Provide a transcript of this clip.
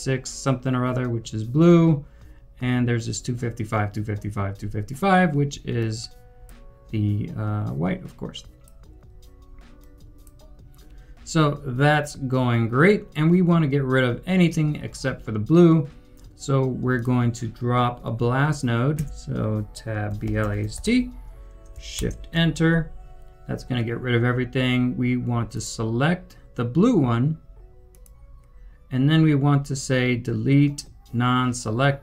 6 something or other, which is blue. And there's this 255, 255, 255, which is the white, of course. So that's going great. And we want to get rid of anything except for the blue. So we're going to drop a blast node. So tab BLAST, shift enter. That's going to get rid of everything. We want to select the blue one. And then we want to say delete non-select